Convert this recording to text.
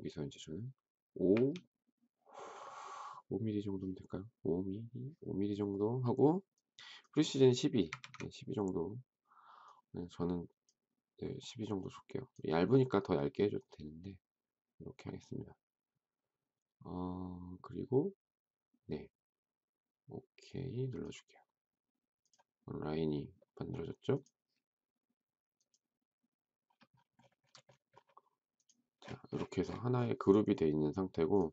여기서 이제 저는 5mm 정도면 될까요? 5mm 정도 하고 프리시즌 12 정도. 저는 12 정도 줄게요. 얇으니까 더 얇게 해줘도 되는데 이렇게 하겠습니다. 그리고 오케이 눌러줄게요. 라인이 만들어졌죠? 자, 이렇게 해서 하나의 그룹이 되어 있는 상태고,